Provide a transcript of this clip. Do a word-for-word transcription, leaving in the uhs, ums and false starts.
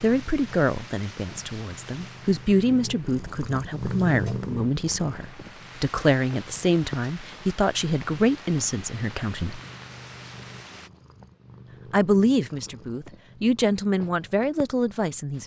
There a pretty girl then advanced towards them, whose beauty Mister Booth could not help admiring the moment he saw her, declaring at the same time he thought she had great innocence in her countenance. "I believe, Mister Booth, you gentlemen want very little advice in these